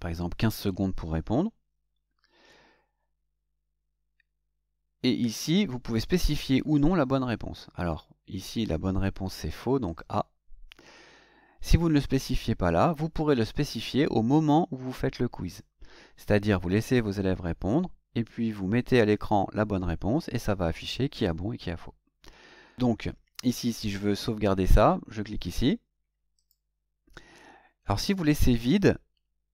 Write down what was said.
par exemple 15 secondes pour répondre. Et ici, vous pouvez spécifier ou non la bonne réponse. Alors, ici, la bonne réponse c'est faux, donc A. Si vous ne le spécifiez pas là, vous pourrez le spécifier au moment où vous faites le quiz. C'est-à-dire, vous laissez vos élèves répondre, et puis vous mettez à l'écran la bonne réponse, et ça va afficher qui a bon et qui a faux. Donc, ici, si je veux sauvegarder ça, je clique ici. Alors, si vous laissez vide,